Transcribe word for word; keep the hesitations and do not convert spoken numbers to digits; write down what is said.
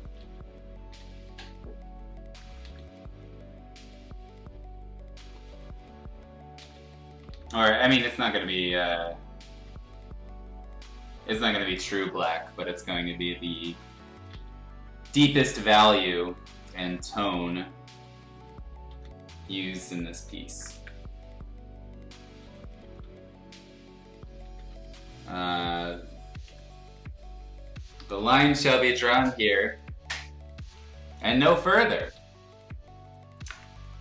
Or, I mean, it's not going to be, uh, it's not going to be true black, but it's going to be the deepest value and tone used in this piece. Uh, the line shall be drawn here, and no further.